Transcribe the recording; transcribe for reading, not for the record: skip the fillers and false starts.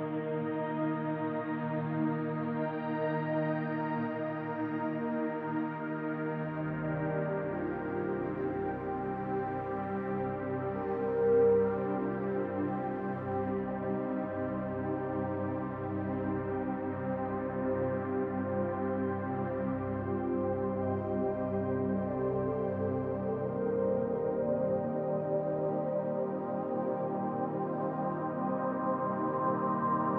(no speech)